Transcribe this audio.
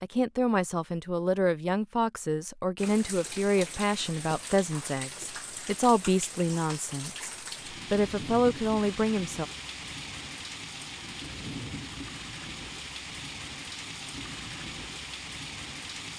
I can't throw myself into a litter of young foxes or get into a fury of passion about pheasants' eggs. It's all beastly nonsense. But if a fellow could only bring himself...